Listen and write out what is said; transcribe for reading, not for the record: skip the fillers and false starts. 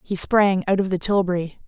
He sprang out of the tilbury.